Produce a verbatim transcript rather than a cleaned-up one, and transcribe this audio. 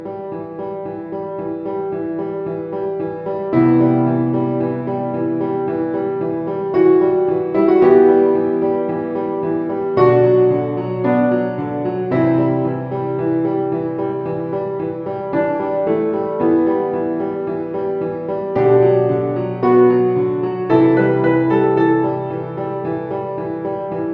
(no speech)